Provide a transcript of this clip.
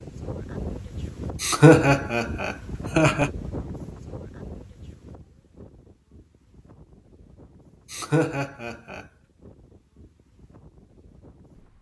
(no speech)